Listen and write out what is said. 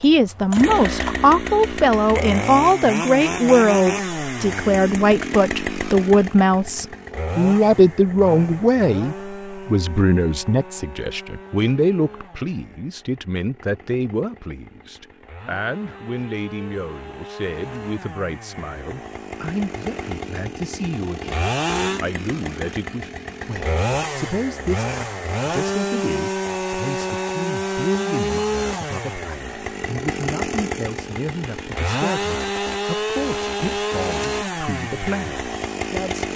"He is the most awful fellow in all the Great World," declared Whitefoot the Wood Mouse. "Rubbed the wrong way," was Bruno's next suggestion. When they looked pleased, it meant that they were pleased. And when Lady Muriel said with a bright smile, "I'm very glad to see you again," I knew that it was, well, suppose this house, just as it is, placed a few billion miles above a planet, and with nothing else near enough to disturb me, of course it falls to the planet. That's